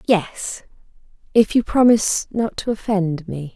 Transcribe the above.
Yes, if you promise not to offend me.